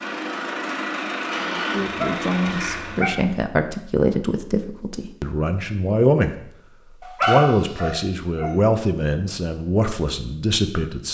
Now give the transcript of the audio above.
Jones, Grushenka articulated with difficulty. Ranch in Wyoming. One of those places where wealthy men and worthless and dissipated